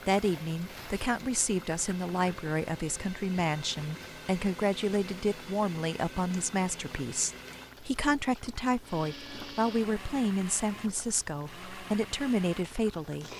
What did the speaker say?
That evening, the Count received us in the library of his country mansion and congratulated Dick warmly upon his masterpiece. He contracted typhoid while we were playing in San Francisco, and it terminated fatally.